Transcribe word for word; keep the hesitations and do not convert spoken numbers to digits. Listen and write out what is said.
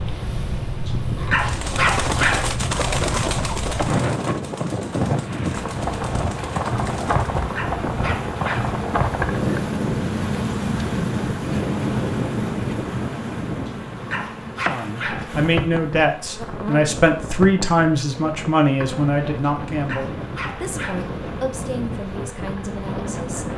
I made no debts, and I spent three times as much money as when I did not gamble. At this point, abstain from these kinds of analysis.